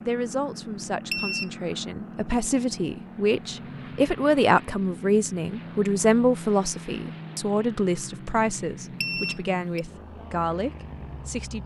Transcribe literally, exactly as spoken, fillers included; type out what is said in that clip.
There results from such concentration a passivity which, if it were the outcome of reasoning, would resemble philosophy. Sorted list of prices, which began with garlic, sixty